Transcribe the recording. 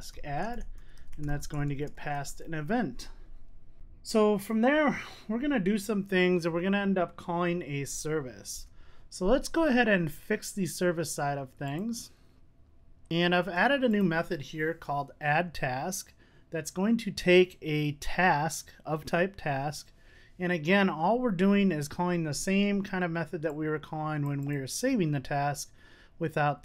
add, and that's going to get passed an event. So from there, we're going to do some things and we're going to end up calling a service. So let's go ahead and fix the service side of things. And I've added a new method here called add task that's going to take a task of type task. And again, all we're doing is calling the same kind of method that we were calling when we were saving the task without